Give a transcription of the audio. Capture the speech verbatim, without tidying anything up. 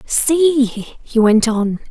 See, he went on,